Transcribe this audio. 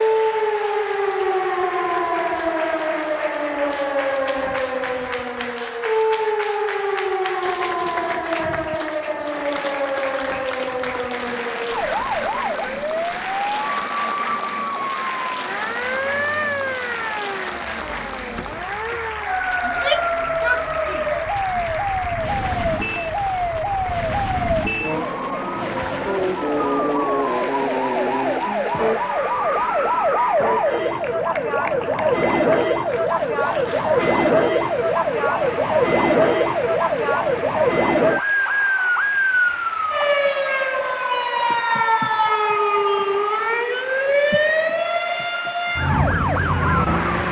(no speech)